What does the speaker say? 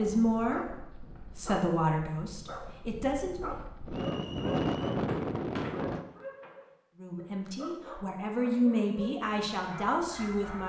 is more, said the water ghost. It doesn't room empty. Wherever you may be, I shall douse you with my